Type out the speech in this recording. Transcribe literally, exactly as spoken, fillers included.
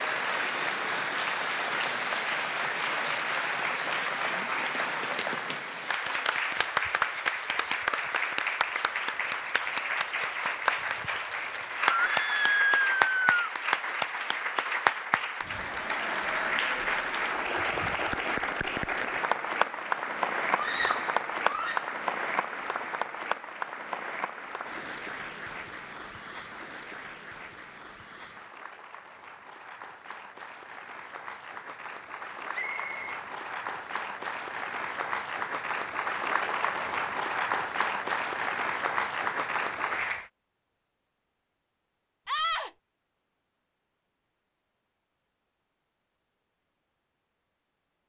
(no speech)